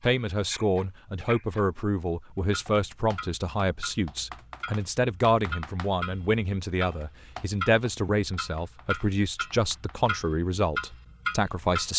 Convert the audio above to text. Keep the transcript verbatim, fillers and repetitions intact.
Fame at her scorn and hope of her approval were his first prompters to higher pursuits, and instead of guarding him from one and winning him to the other, his endeavours to raise himself had produced just the contrary result. Sacrifice to